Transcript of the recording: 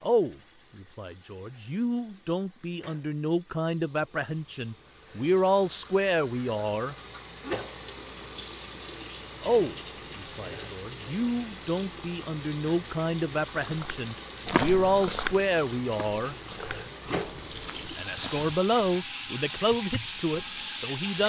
"Oh," replied George, "you don't be under no kind of apprehension. We're all square, we are." "Oh," replied George, "you don't be under no kind of apprehension. We're all square, we are." And a score below, with a clove hitched to it, so he done.